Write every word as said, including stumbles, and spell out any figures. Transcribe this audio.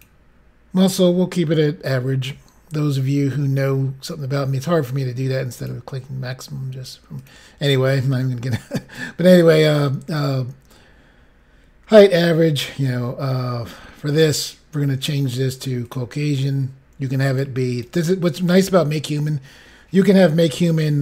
Also, we'll keep it at average. Those of you who know something about me, it's hard for me to do that instead of clicking maximum just from, anyway, I'm not even going to get it. But anyway, uh, uh, height average, you know, uh, for this, we're going to change this to Caucasian. You can have it be, this is what's nice about Make Human. You can have Make Human